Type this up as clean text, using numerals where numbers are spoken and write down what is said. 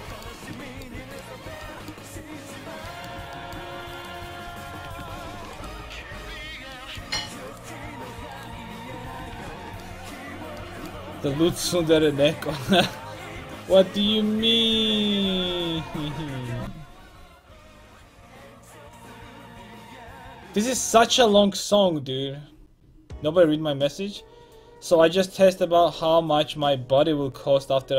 The Lutsundere Neko. What do you mean? This is such a long song, dude. Nobody read my message? So I just test about how much my body will cost after